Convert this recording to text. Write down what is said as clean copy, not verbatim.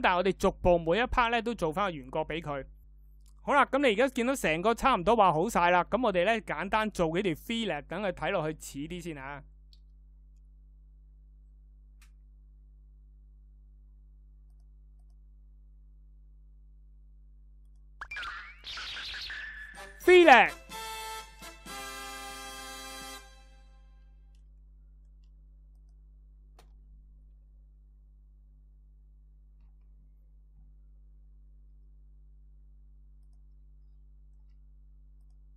但係我哋逐步每一 part 咧都做翻個圓角俾佢。好啦，咁你而家見到成個差唔多畫好晒啦，咁我哋咧簡單做幾條 fillet， 等佢睇落去似啲先啊。fillet，